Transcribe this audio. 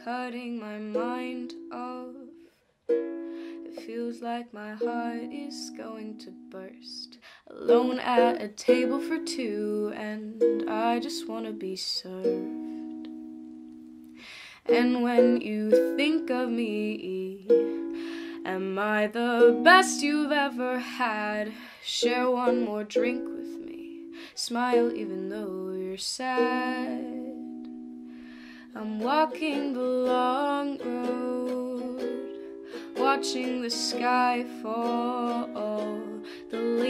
cutting my mind off. It feels like my heart is going to burst. Alone at a table for two, and I just want to be served. And when you think of me, am I the best you've ever had? Share one more drink with me, smile even though you're sad. I'm walking the long road, watching the sky fall.